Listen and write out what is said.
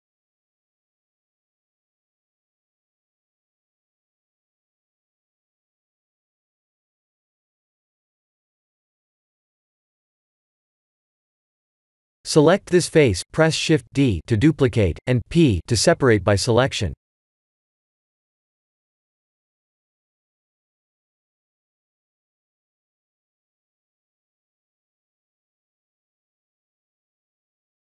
Select this face, press Shift-D to duplicate, and P to separate by selection.